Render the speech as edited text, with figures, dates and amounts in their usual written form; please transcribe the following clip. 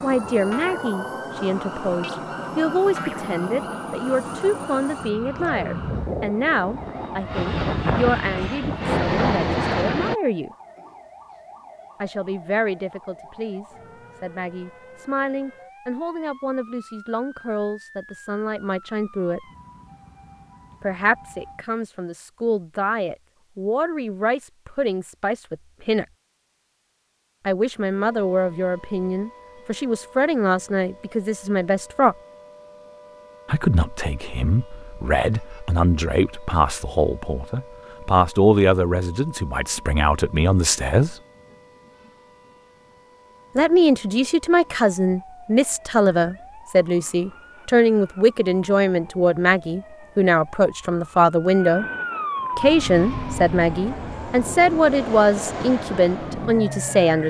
"Why, dear Maggie," she interposed, "you have always pretended that you are too fond of being admired, and now, I think, you are angry because someone ventures to admire you." "I shall be very difficult to please," said Maggie, smiling and holding up one of Lucy's long curls that the sunlight might shine through it. "Perhaps it comes from the school diet, watery rice pudding spiced with peanut. I wish my mother were of your opinion, for she was fretting last night because this is my best frock." I could not take him, red and undraped, past the hall porter, past all the other residents who might spring out at me on the stairs. "Let me introduce you to my cousin, Miss Tulliver," said Lucy, turning with wicked enjoyment toward Maggie, who now approached from the farther window. "Occasion," said Maggie, "and said what it was incumbent on you to say under